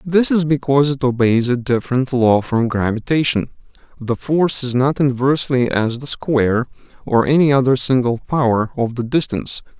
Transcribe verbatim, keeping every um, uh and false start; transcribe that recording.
This is because it obeys a different law from gravitation. The force is not inversely as the square or any other single power of the distance,